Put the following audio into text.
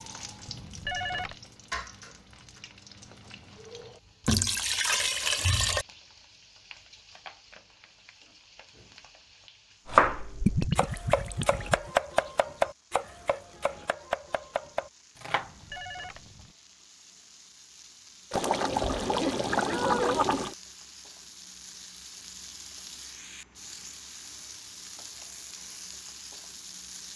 (no speech)